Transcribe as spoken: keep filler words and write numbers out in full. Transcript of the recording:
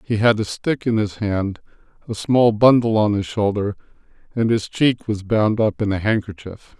He had a stick in his hand, a small bundle on his shoulder, and his cheek was bound up in a handkerchief.